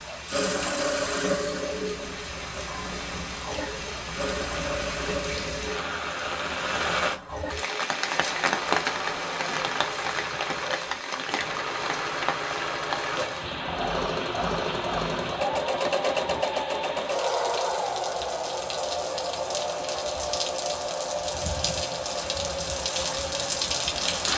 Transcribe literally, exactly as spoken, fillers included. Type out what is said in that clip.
(no speech)